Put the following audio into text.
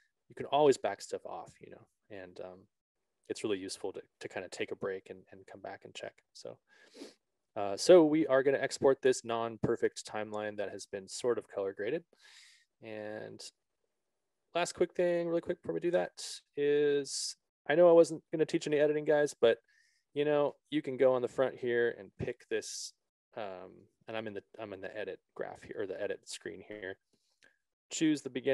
you can always back stuff off, you know, and it's really useful to kind of take a break and come back and check. So we are going to export this non-perfect timeline that has been sort of color graded. And last quick thing, really quick before we do that, is I know I wasn't going to teach any editing, guys, but you know, you can go on the front here and pick this, and I'm in the edit graph here, or the edit screen here. Choose the beginning